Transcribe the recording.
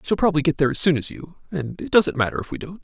She'll probably get there as soon as you, and it doesn't matter if we don't.